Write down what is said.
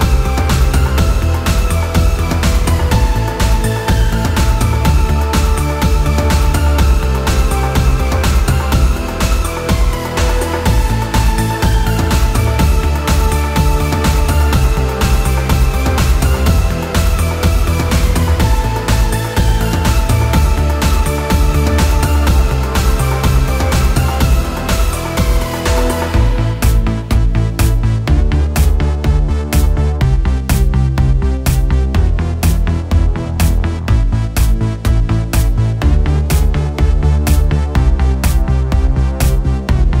(no speech)